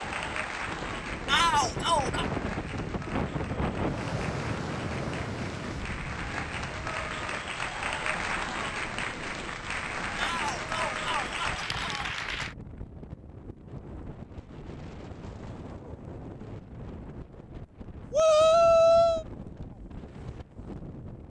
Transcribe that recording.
Ow! Oh, God.